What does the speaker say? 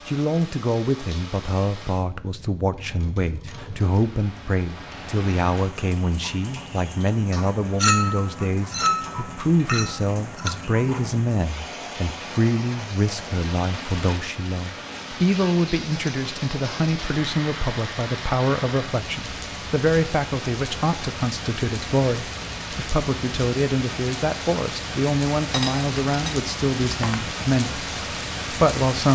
She longed to go with him, but her part was to watch and wait, to hope and pray, till the hour came when she, like many another woman in those days, would prove herself as brave as a man, and freely risk her life for those she loved. Evil would be introduced into the honey-producing republic by the power of reflection, the very faculty which ought to constitute its glory. If public utility had interfered, that forest, the only one for miles around, would still be saying, "Amen." But while some